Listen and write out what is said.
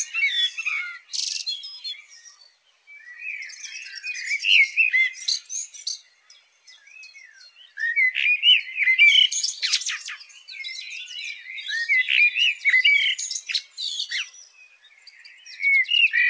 (no speech)